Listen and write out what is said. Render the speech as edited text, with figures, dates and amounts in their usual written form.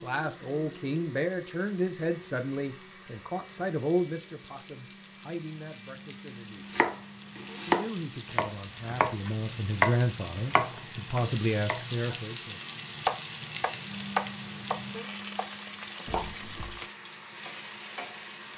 Last, old King Bear turned his head suddenly and caught sight of old Mr. Possum hiding that breakfast underneath. He knew he could count on half the amount from his grandfather, and possibly ask Fairford for...